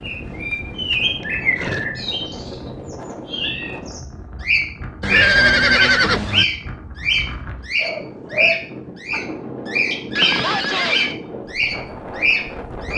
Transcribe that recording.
(no speech)